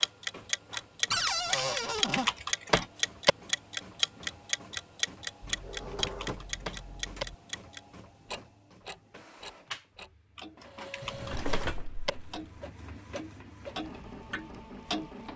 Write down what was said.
(no speech)